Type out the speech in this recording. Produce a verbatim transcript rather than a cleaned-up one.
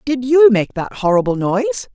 Did you make that horrible noise?